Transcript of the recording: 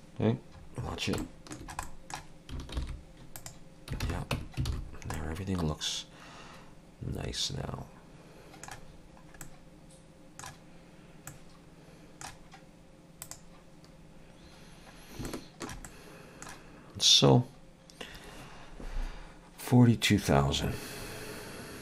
Okay, watch it. Yeah, there, everything looks nice now. So, 42,000.